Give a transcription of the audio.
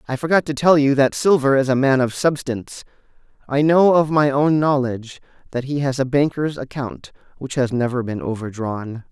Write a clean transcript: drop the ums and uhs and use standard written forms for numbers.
I forgot to tell you that Silver is a man of substance. I know of my own knowledge that he has a banker's account which has never been overdrawn.